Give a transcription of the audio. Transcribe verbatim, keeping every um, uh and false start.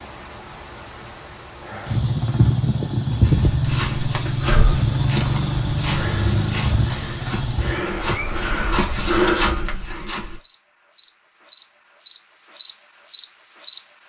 (no speech)